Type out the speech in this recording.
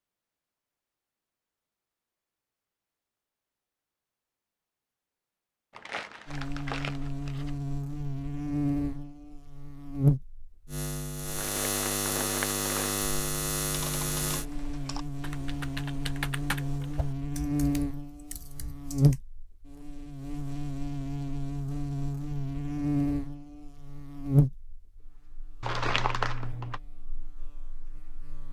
(no speech)